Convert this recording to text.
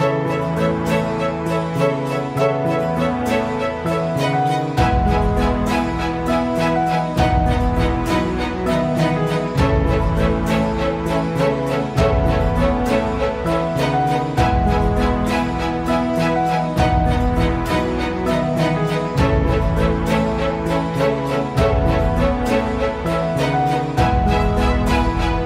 (no speech)